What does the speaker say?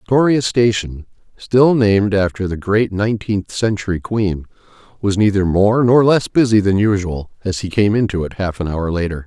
Victoria Station, still named after the great 19th century queen, was neither more nor less busy than usual as he came into it half an hour later.